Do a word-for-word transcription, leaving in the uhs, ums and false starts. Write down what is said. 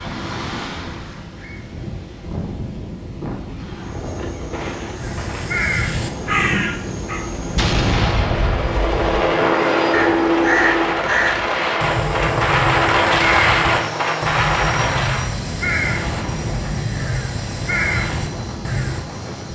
(no speech)